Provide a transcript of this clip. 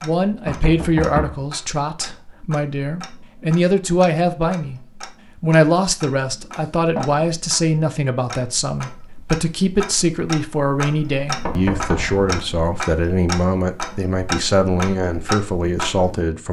One, I paid for your articles, Trot, my dear, and the other 2 I have by me. When I lost the rest, I thought it wise to say nothing about that sum, but to keep it secretly for a rainy day. The youth assured himself that at any moment they might be suddenly and fearfully assaulted from